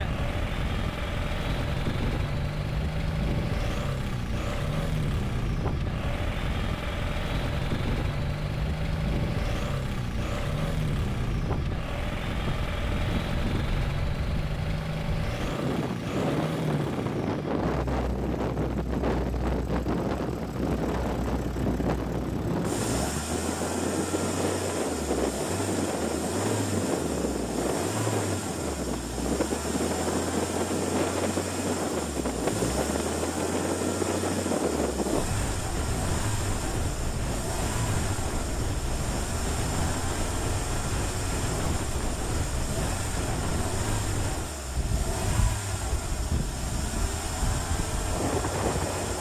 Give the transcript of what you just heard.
(no speech)